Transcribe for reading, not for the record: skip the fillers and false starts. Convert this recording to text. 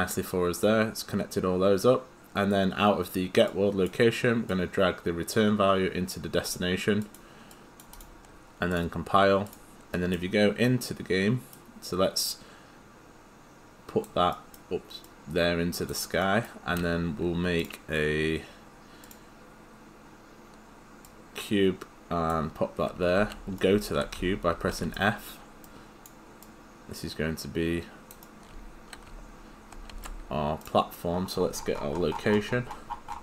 nicely for us there. It's connected all those up. And then out of the get world location, I'm going to drag the return value into the destination and then compile. And then if you go into the game, so let's put that up there into the sky, and then we'll make a cube and pop that there. We'll go to that cube by pressing F. This is going to be our platform, so let's get our location.